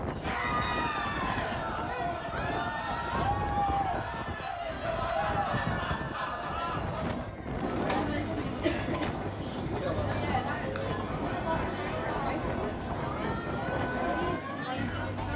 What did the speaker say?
(no speech)